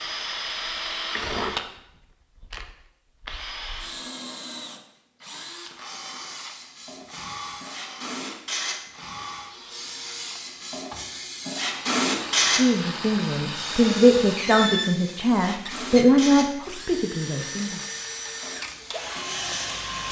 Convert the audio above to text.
He was thinking, since Vic had started from his chair, that Lanyard possibly could do those things.